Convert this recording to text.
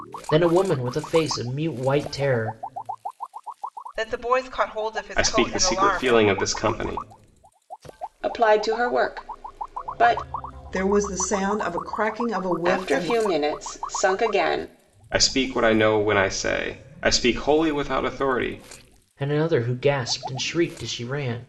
Then a woman with a face of mute white terror. That the boys caught hold of his coat. I speak the secret feeling of this company. Applied to her work. But there was the sound of a cracking of a whip. After a few minutes, sunk again. I speak what I know when I say. I speak wholly without authority. And another who gasped and shrieked as she ran.